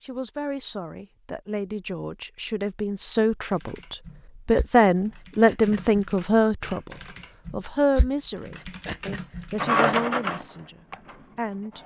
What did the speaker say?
She was very sorry that Lady George should have been so troubled; but then let them think of her trouble, of her misery, that he was only a messenger, and